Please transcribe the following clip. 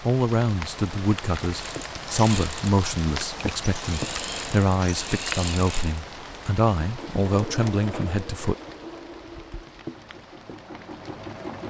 All around stood the woodcutters, sombre, motionless, expectant, their eyes fixed on the opening, and I, although trembling from head to foot,